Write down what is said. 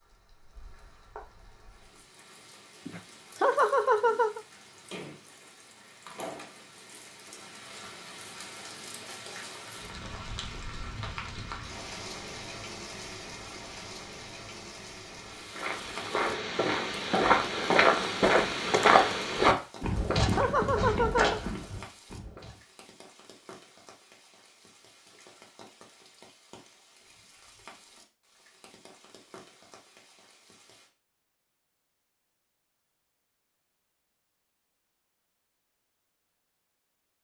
(no speech)